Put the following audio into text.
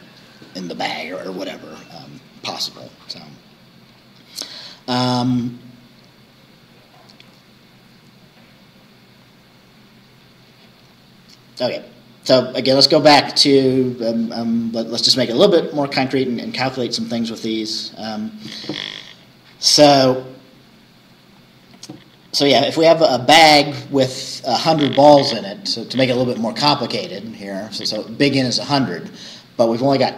in the bag or whatever possible. So, okay. So again, let's go back to let's just make it a little bit more concrete and calculate some things with these. So yeah, if we have a bag with 100 balls in it, so to make it a little bit more complicated here, so big N is 100, but we've only got